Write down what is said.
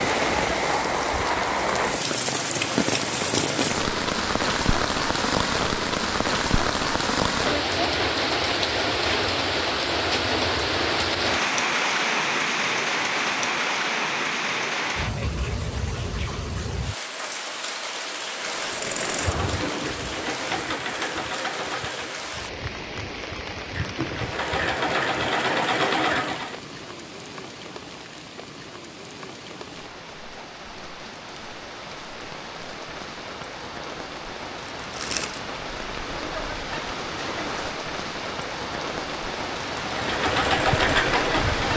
(no speech)